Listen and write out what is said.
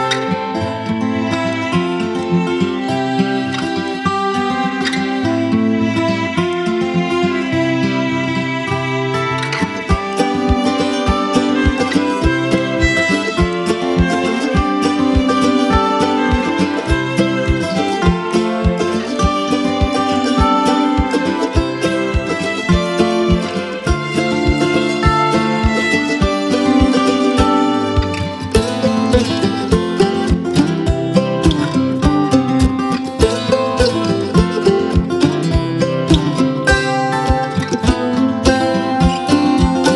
(no speech)